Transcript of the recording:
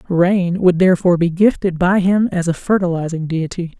Rain would therefore be gifted by him as a fertilizing deity.